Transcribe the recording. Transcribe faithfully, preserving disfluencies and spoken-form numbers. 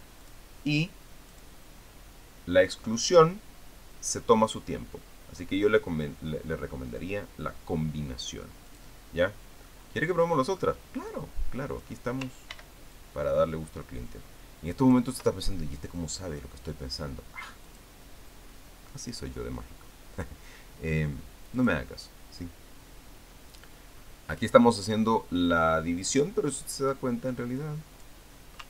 y la exclusión se toma su tiempo. Así que yo le, le, le recomendaría la combinación. ¿Ya? ¿Quiere que probemos las otras? Claro, claro, aquí estamos para darle gusto al cliente. En estos momentos se está pensando, ¿y este cómo sabe lo que estoy pensando? Ah, así soy yo de mágico. eh, no me hagas, ¿sí? Aquí estamos haciendo la división, pero si se da cuenta en realidad